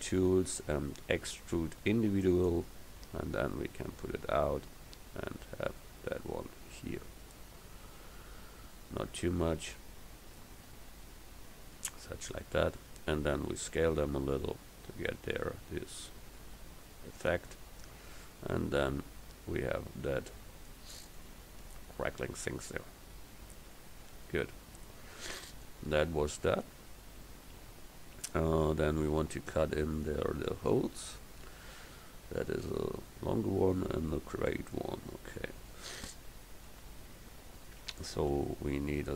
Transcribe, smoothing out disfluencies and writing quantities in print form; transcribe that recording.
tools, extrude individual, and then we can put it out and have that one here. Not too much, such like that, and then we scale them a little to get there this effect, and then we have that crackling things there. Good. That was that. Then we want to cut in there the holes. That is a longer one and a great one. Okay. So we need a